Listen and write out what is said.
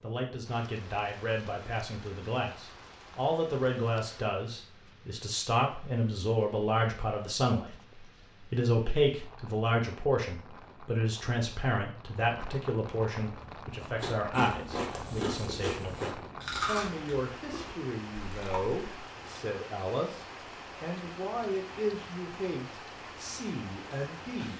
The light does not get dyed red by passing through the glass. All that the red glass does is to stop and absorb a large part of the sunlight. It is opaque to the larger portion, but it is transparent to that particular portion which affects our eyes with a sensational effect. "Tell me your history, you know," said Alice, "and why it is you hate C and D."